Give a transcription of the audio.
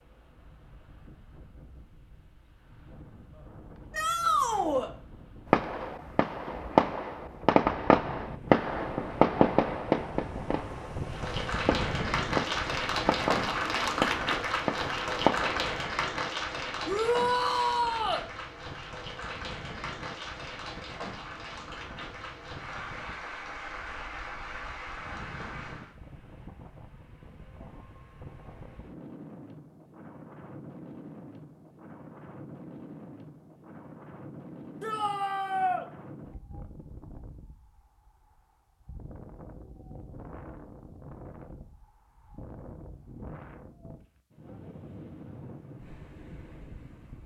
No!